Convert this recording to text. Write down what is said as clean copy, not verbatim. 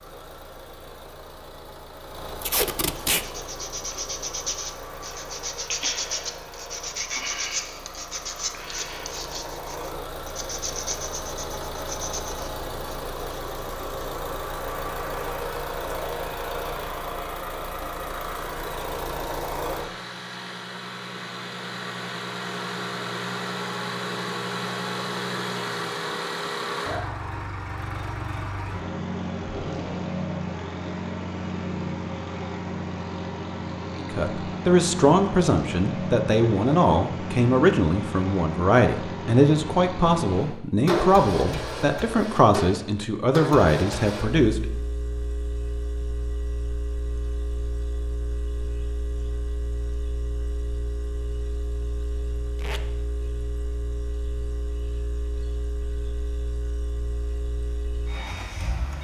There is strong presumption that they one and all came originally from one variety, and it is quite possible, nay probable, that different crosses into other varieties have produced